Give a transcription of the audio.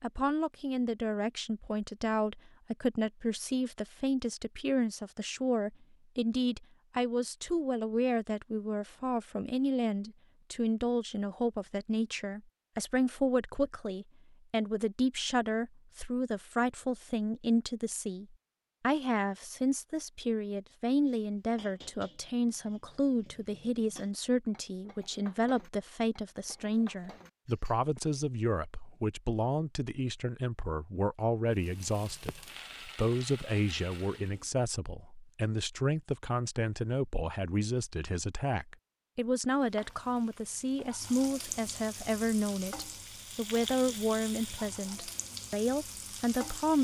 Upon looking in the direction pointed out, I could not perceive the faintest appearance of the shore. Indeed, I was too well aware that we were far from any land to indulge in a hope of that nature. I sprang forward quickly, and with a deep shudder threw the frightful thing into the sea. I have, since this period, vainly endeavored to obtain some clue to the hideous uncertainty which enveloped the fate of the stranger. The provinces of Europe, which belonged to the Eastern Emperor, were already exhausted. Those of Asia were inaccessible, and the strength of Constantinople had resisted his attack. It was now a dead calm, with the sea as smooth as I have ever known it, the weather warm and pleasant, rail, and the calm